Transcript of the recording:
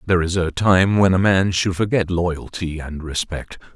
There is a time when a man should forget loyalty and respect,